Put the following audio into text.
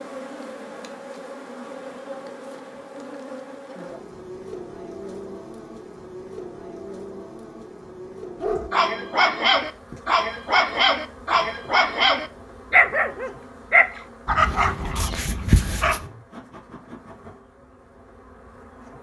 (no speech)